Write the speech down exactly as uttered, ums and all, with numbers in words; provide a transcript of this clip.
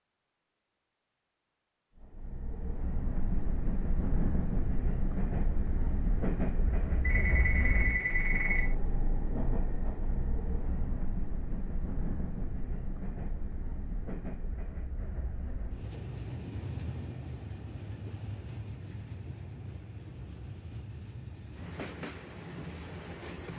(no speech)